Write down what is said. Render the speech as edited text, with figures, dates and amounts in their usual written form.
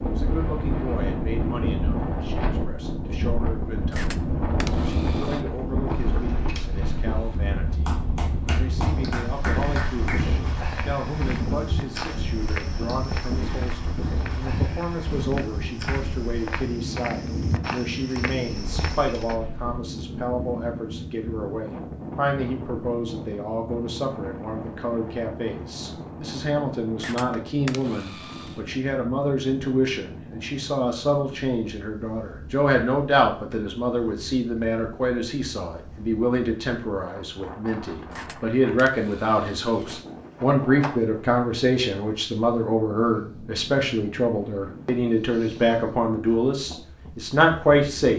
He was a good-looking boy and made money enough, she expressed, to show her a good time, so she was willing to overlook his weakness and his callow vanity, every seemingly alcoholic boosh, to tell whom had clutched his six-shooter and drawn it from its holster. When the performance was over, she forced her way to Kitty's side, where she remained in spite of all of Thomas's palpable efforts to get her away. Finally, he proposed that they all go to supper at one of the colored cafes. Mrs. Hamilton was not a keen woman, but she had a mother's intuition, and she saw a subtle change in her daughter. Joe had no doubt but that his mother would see the matter quite as he saw it, and be willing to temporize with Minty, but he had reckoned without his host. One brief bit of conversation, which the mother overheard, especially troubled her. Beginning to turn his back upon the duelists. "It's not quite safe,"